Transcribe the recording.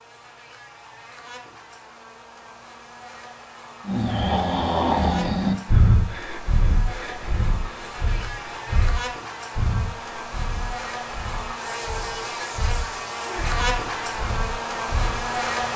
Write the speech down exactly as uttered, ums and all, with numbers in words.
(no speech)